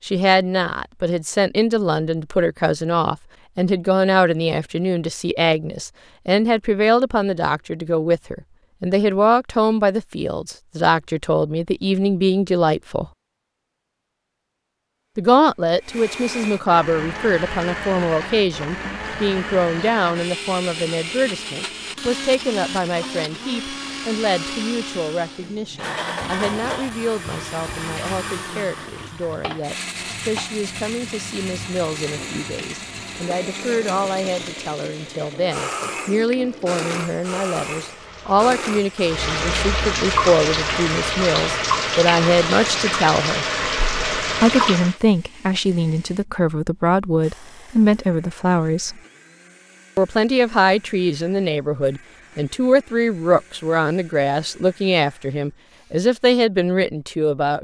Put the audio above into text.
She had not, but had sent into London to put her cousin off, and had gone out in the afternoon to see Agnes, and had prevailed upon the doctor to go with her. And they had walked home by the fields, the doctor told me, the evening being delightful. The gauntlet, to which Mrs. Micawber referred upon a former occasion, being thrown down in the form of an advertisement, was taken up by my friend Heep, and led to mutual recognition. I had not revealed myself in my altered character to Dora yet, because she was coming to see Miss Mills in a few days, and I deferred all I had to tell her until then, merely informing her in my letters, all our communications were secretly forwarded through Miss Mills, that I had much to tell her. I could hear him think, as she leaned into the curve of the broad wood and bent over the flowers. There were plenty of high trees in the neighborhood, and 2 or 3 rooks were on the grass looking after him, as if they had been written to about